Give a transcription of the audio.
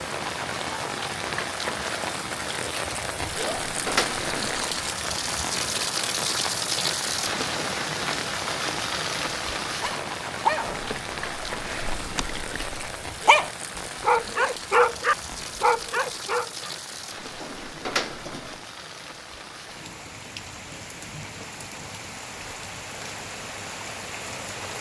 (no speech)